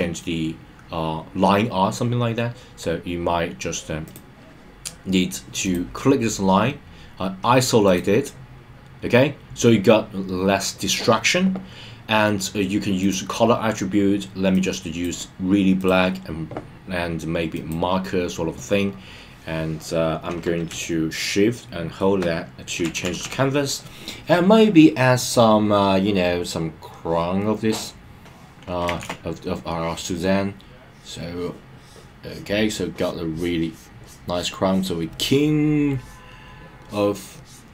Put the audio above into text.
change the line art, something like that. So you might just need to click this line, isolate it, okay, so you got less distraction. And you can use color attribute. Let me just use really black and maybe marker sort of thing. And I'm going to shift and hold that to change the canvas, and maybe add some you know, some crown of this of our Suzanne. So okay, so got a really nice crown. So a king of